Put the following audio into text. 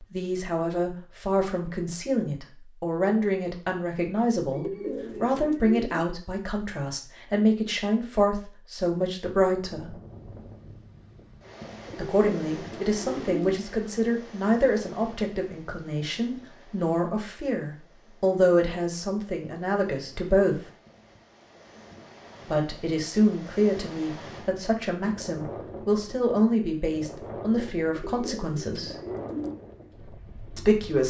These, however, far from concealing it, or rendering it unrecognizable, rather bring it out by contrast, and make it shine forth so much the brighter. Accordingly it is something which is considered neither as an object of inclination nor of fear, although it has something analogous to both. But it is soon clear to me that such a maxim will still only be based on the fear of consequences. Conspicuous